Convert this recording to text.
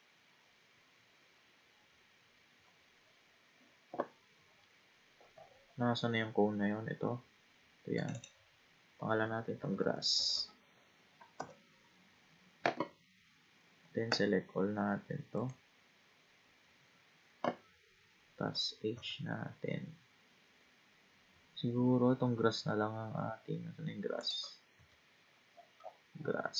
Nasaan na yung cone na yun? Ito yan. Pangalan natin itong grass. Then select all natin to. Tapos H natin. Siguro itong grass na lang ang ating. Nasaan yung grass? Grass.